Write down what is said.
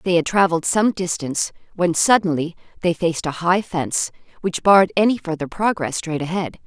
They had traveled some distance when suddenly they faced a high fence, which barred any further progress straight ahead.